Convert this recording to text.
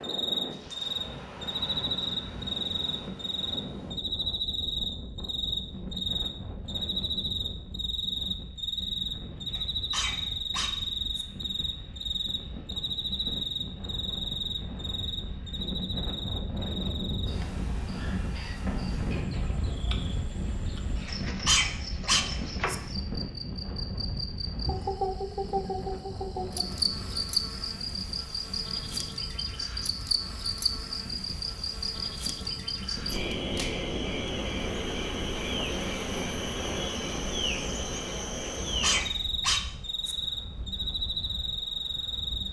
(no speech)